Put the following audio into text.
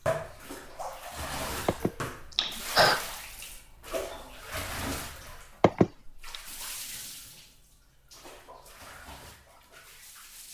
(no speech)